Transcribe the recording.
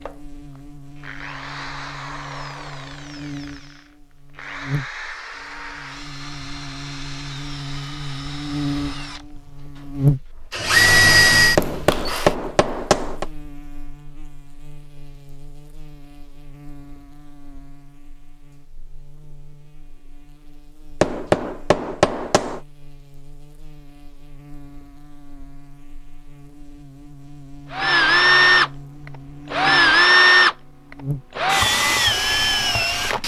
(no speech)